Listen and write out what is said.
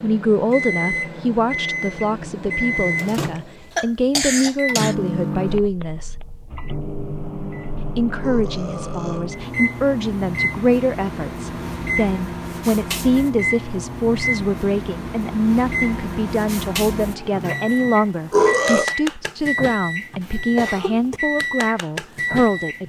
When he grew old enough, he watched the flocks of the people of Mecca and gained a meager livelihood by doing this. Encouraging his followers and urging them to greater efforts. Then, when it seemed as if his forces were breaking and that nothing could be done to hold them together any longer, he stooped to the ground and picking up a handful of gravel, hurled it at